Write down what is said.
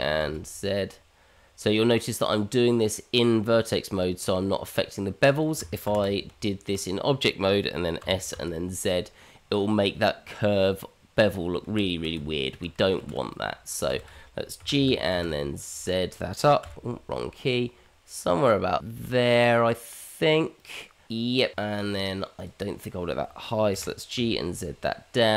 and Z. So you'll notice that I'm doing this in vertex mode, so I'm not affecting the bevels. If I did this in object mode and then S and then Z, it will make that curve bevel look really, really weird. We don't want that. So let's G and then Z that up. Ooh, wrong key. Somewhere about there, I think. Yep, and then I don't think I'll do that high, so let's G and Z that down.